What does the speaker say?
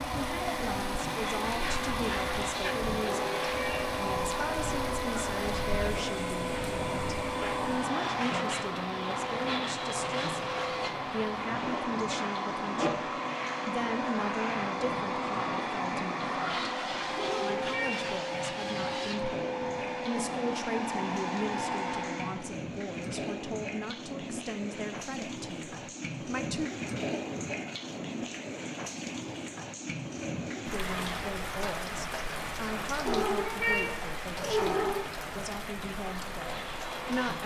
He had at last resolved to give up his favorite amusement, and as far as he was concerned, there should be an end. He was much interested in and was very much distressed by the unhappy condition of the country. Then another and a different cloud fell to my feet. My college bills had not been paid, and the school tradesmen who administered to the wants of the boys were told not to extend their credit to me. My tutor, I hardly hoped greatly for the children, was offered to head for, not